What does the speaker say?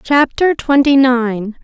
Chapter 29.